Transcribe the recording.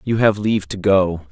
You have leave to go.